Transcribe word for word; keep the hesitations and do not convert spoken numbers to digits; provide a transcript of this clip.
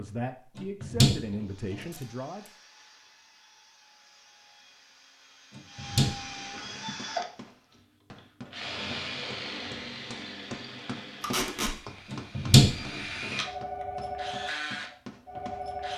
Was that he accepted an invitation to drive?